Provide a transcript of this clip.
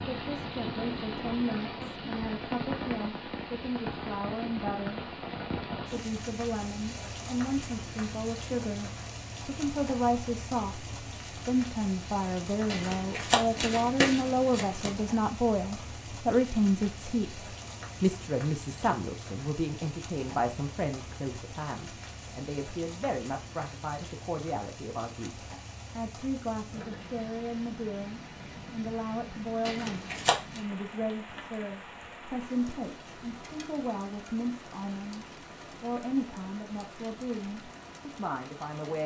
Cook this gently for 10 minutes and add a cup of milk thickened with flour and butter, the juice of a lemon, and 1 teaspoonful of sugar. Cook until the rice is soft. Then turn the fire very low so that the water in the lower vessel does not boil, but retains its heat. Mr. and Mrs. Samuelson were being entertained by some friends close at hand, and they appeared very much gratified at the cordiality of our group. Add 3 glasses of sherry and Madeira, and allow it to boil once. When it is ready to serve, press in plates and sprinkle well with minced almonds, or any kind of natural breeding. Don't mind if I'm away.